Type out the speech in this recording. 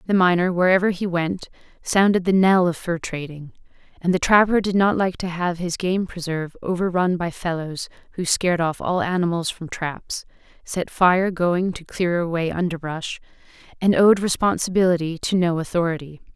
The miner, wherever he went, sounded the knell of fur trading, and the trapper did not like to have his game preserve overrun by fellows who scared off all animals from traps, set fire going to clear away underbrush, and owed responsibility to no authority.